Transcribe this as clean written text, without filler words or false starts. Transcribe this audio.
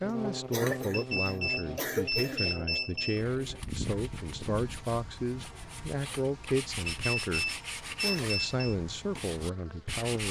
found a store full of loungers who patronized the chairs, soap and starch boxes, mackerel kits, and counter, forming a silent circle around a towering